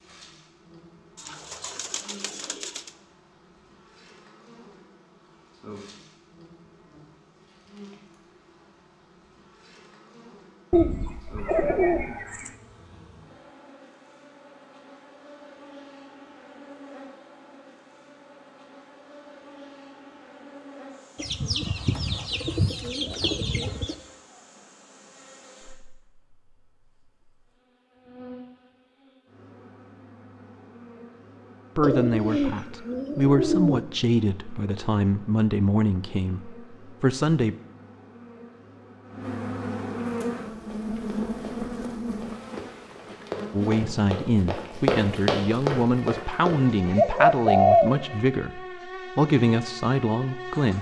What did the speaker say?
Than they were packed. We were somewhat jaded by the time Monday morning came. For Sunday, Wayside Inn, we entered, a young woman was pounding and paddling with much vigor, while giving us sidelong glance